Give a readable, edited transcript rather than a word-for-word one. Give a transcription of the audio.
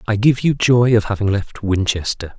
I give you joy of having left Winchester.